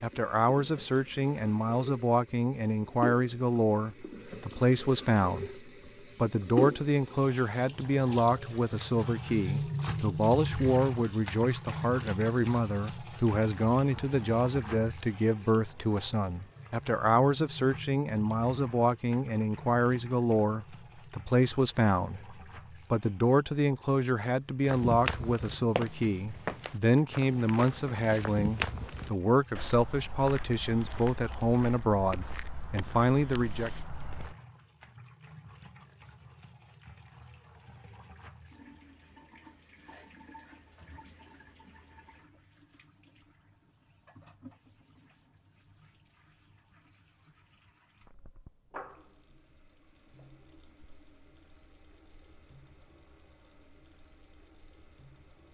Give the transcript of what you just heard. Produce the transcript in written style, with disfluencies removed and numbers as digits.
After hours of searching and miles of walking and inquiries galore, the place was found, but the door to the enclosure had to be unlocked with a silver key. To abolish war would rejoice the heart of every mother who has gone into the jaws of death to give birth to a son. After hours of searching and miles of walking and inquiries galore, the place was found, but the door to the enclosure had to be unlocked with a silver key. Then came the months of haggling, the work of selfish politicians both at home and abroad, and finally the rejection.